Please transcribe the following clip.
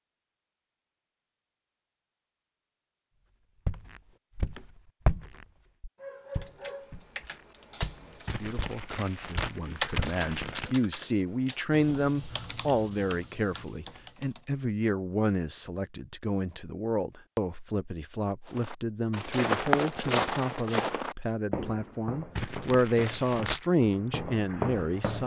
Beautiful country, one could imagine. You see, we train them all very carefully, and every year one is selected to go into the world. So Flippity-Flop lifted them through the hole to the top of the padded platform, where they saw a strange and merry sight.